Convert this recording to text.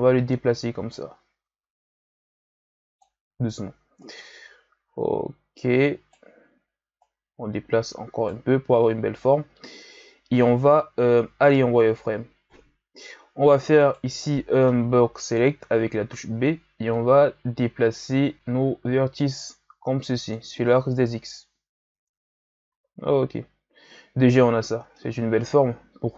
On va le déplacer comme ça. Doucement. Ok. On déplace encore un peu pour avoir une belle forme. Et on va aller en wireframe. On va faire ici un box select avec la touche B. Et on va déplacer nos vertices comme ceci, sur l'axe des X. Ok. Déjà on a ça. C'est une belle forme.